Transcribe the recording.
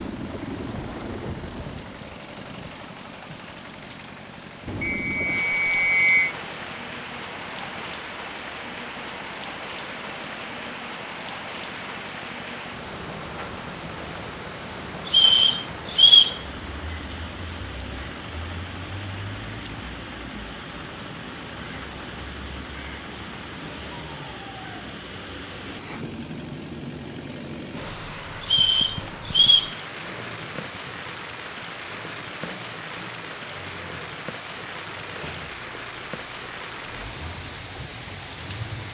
(no speech)